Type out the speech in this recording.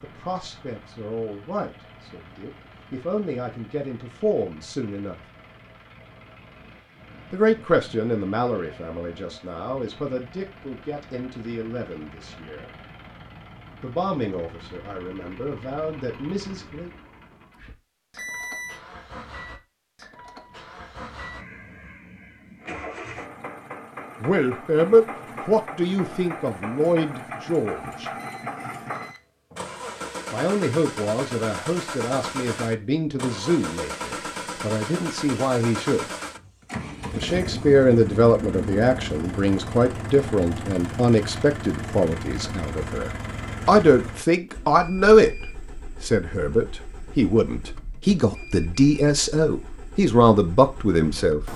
The prospects are all right, said Dick. If only I can get into form soon enough. The great question in the Mallory family just now is whether Dick will get into the 11 this year. The bombing officer, I remember, vowed that Mrs. Blake... Well, Herbert, what do you think of Lloyd George? My only hope was that our host had asked me if I'd been to the zoo lately, but I didn't see why he should. The Shakespeare in the development of the action brings quite different and unexpected qualities out of her. I don't think I'd know it, said Herbert. He wouldn't. He got the DSO. He's rather bucked with himself.